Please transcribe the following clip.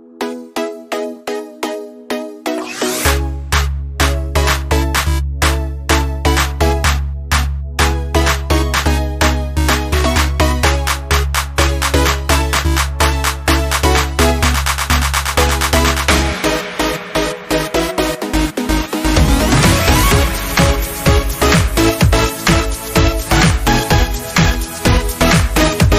(no speech)